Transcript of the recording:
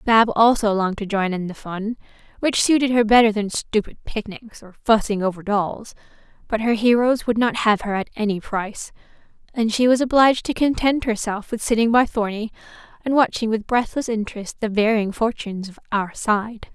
Bab also longed to join in the fun, which suited her better than stupid picnics or fussing over dolls, but her heroes would not have her at any price, and she was obliged to content herself with sitting by Thorny and watching with breathless interest the varying fortunes of our side.